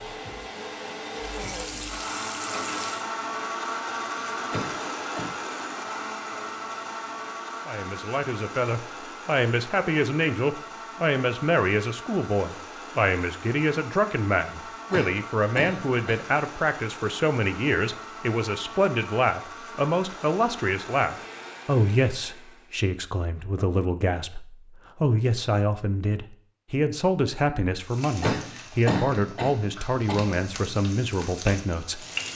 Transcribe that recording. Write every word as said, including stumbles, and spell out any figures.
I am as light as a feather. I am as happy as an angel. I am as merry as a schoolboy. I am as giddy as a drunken man. Really, for a man who had been out of practice for so many years, it was a splendid laugh, a most illustrious laugh. "Oh, yes," she exclaimed, with a little gasp. "Oh, yes, I often did." He had sold his happiness for money. He had bartered all his tardy romance for some miserable banknotes.